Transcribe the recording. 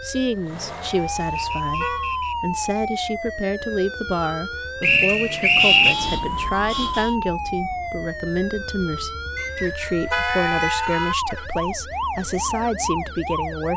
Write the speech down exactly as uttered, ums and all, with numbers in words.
Seeing this, she was satisfied, and said as she prepared to leave the bar, before which her culprits had been tried and found guilty, but recommended to mercy, to retreat before another skirmish took place, as his side seemed to be getting the worst